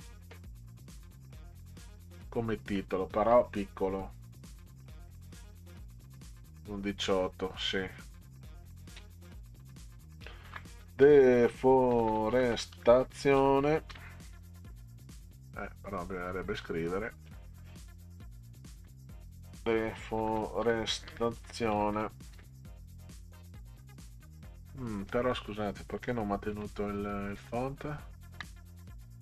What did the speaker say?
come titolo, però piccolo. Un 18, sì. Deforestazione. Però bisognerebbe scrivere. Deforestazione. Però scusate, perché non mi ha tenuto il font?